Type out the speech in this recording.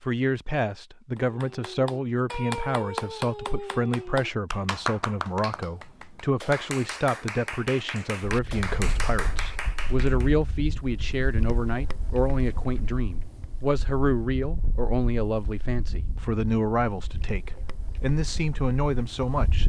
For years past, the governments of several European powers have sought to put friendly pressure upon the Sultan of Morocco to effectually stop the depredations of the Riffian coast pirates. Was it a real feast we had shared an overnight, or only a quaint dream? Was Heru real, or only a lovely fancy? For the new arrivals to take. And this seemed to annoy them so much